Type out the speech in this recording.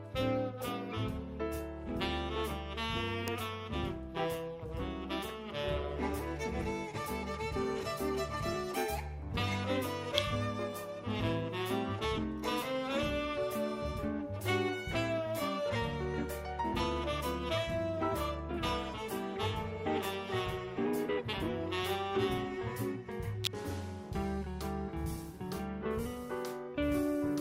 (no speech)